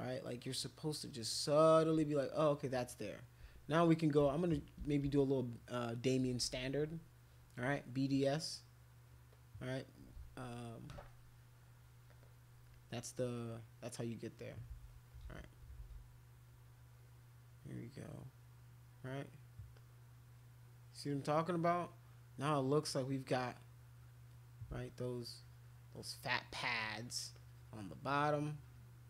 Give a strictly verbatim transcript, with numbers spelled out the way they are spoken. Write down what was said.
right? Like you're supposed to just subtly be like, oh, okay, that's there. Now we can go, I'm going to maybe do a little uh, Damien standard, all right, B D S, all right. Um, that's the, that's how you get there, all right. Here we go, all right. See what I'm talking about? Now it looks like we've got, right, those, those fat pads on the bottom,